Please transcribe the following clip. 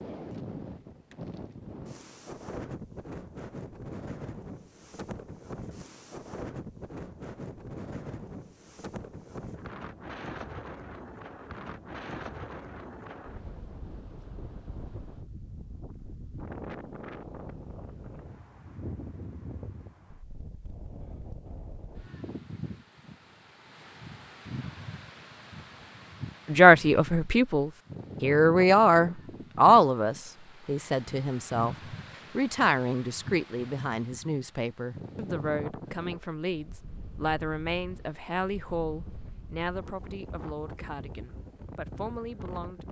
Majority of her pupils. Here we are, all of us, he said to himself, retiring discreetly behind his newspaper. Of the road, coming from Leeds, lie the remains of Howley Hall, now the property of Lord Cardigan, but formerly belonged